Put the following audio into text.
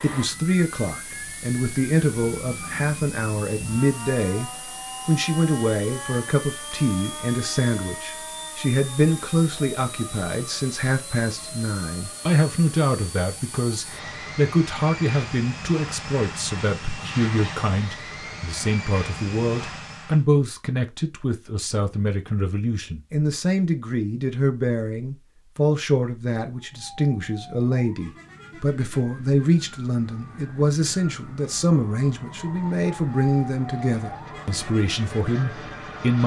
It was 3 o'clock, and with the interval of half an hour at midday, when she went away for a cup of tea and a sandwich. She had been closely occupied since 9:30. I have no doubt of that, because there could hardly have been 2 exploits of that peculiar kind in the same part of the world, and both connected with a South American revolution. In the same degree did her bearing fall short of that which distinguishes a lady. But before they reached London, it was essential that some arrangement should be made for bringing them together. Inspiration for him in